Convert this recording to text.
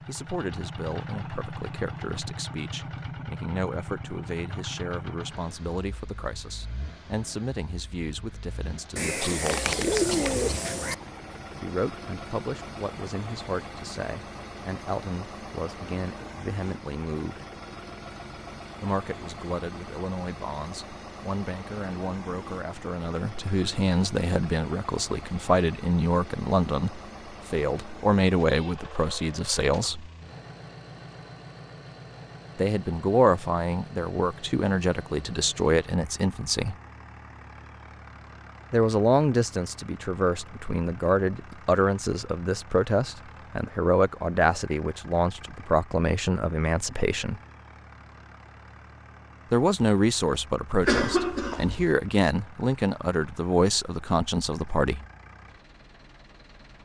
He supported his bill in a perfectly characteristic speech, making no effort to evade his share of the responsibility for the crisis, and submitting his views with diffidence to the approval of the Assembly. He wrote and published what was in his heart to say, and Alton was again vehemently moved. The market was glutted with Illinois bonds, one banker and one broker after another, to whose hands they had been recklessly confided in New York and London, failed or made away with the proceeds of sales. They had been glorifying their work too energetically to destroy it in its infancy. There was a long distance to be traversed between the guarded utterances of this protest and the heroic audacity which launched the proclamation of emancipation. There was no resource but a protest, and here again Lincoln uttered the voice of the conscience of the party.